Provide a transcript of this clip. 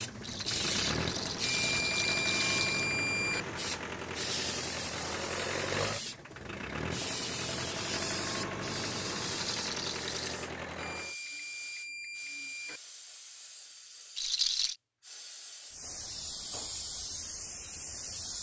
(no speech)